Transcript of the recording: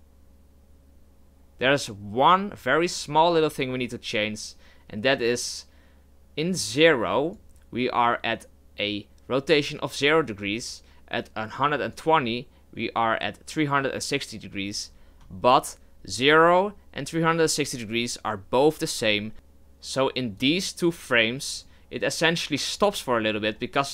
There's one very small little thing we need to change, and that is in 0, we are at a rotation of 0 degrees. At 120, we are at 360 degrees. But 0 and 360 degrees are both the same. So in these two frames, it essentially stops for a little bit because